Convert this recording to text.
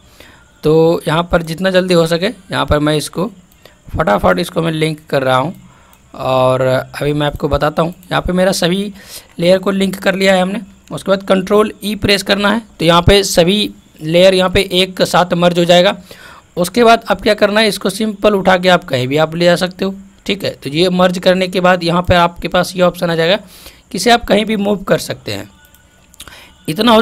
तो यहाँ पर जितना जल्दी हो सके यहाँ पर मैं इसको फटाफट इसको मैं लिंक कर रहा हूँ। और अभी मैं आपको बताता हूँ, यहाँ पे मेरा सभी लेयर को लिंक कर लिया है हमने। उसके बाद कंट्रोल ई प्रेस करना है, तो यहाँ पे सभी लेयर यहाँ पे एक साथ मर्ज हो जाएगा। उसके बाद अब क्या करना है, इसको सिंपल उठा के आप कहीं भी आप ले जा सकते हो, ठीक है। तो ये मर्ज करने के बाद यहाँ पे आपके पास ये ऑप्शन आ जाएगा कि इसे आप कहीं भी मूव कर सकते हैं। इतना